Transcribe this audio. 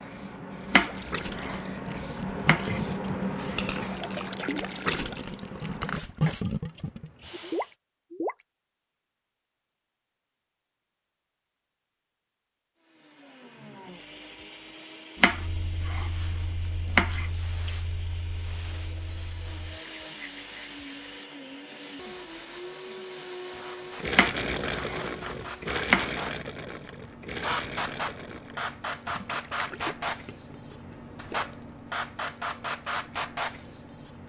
(no speech)